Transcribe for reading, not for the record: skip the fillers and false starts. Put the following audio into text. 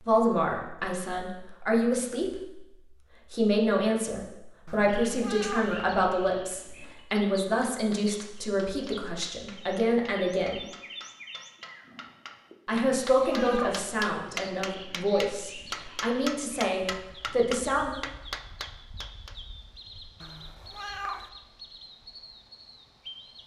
"Valdemar," I said, "are you asleep?" He made no answer, but I perceived a tremor about the lips, and was thus induced to repeat the question again and again. I have spoken both of sound and of voice. I mean to say that the sound...